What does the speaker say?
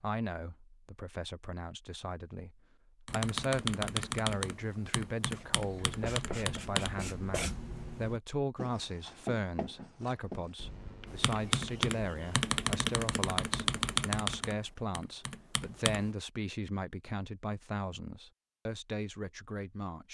"I know," the professor pronounced decidedly. "I am certain that this gallery driven through beds of coal was never pierced by the hand of man. There were tall grasses, ferns, lycopods, besides sigillaria, asterophilites, now scarce plants, but then the species might be counted by thousands." First day's retrograde march.